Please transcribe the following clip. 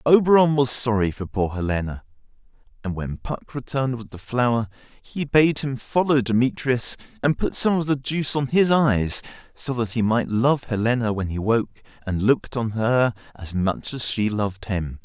Oberon was sorry for poor Helena, and when Puck returned with the flower, he bade him follow Demetrius and put some of the juice on his eyes, so that he might love Helena when he woke and looked on her as much as she loved him.